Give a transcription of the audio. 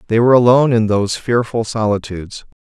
They were alone in those fearful solitudes.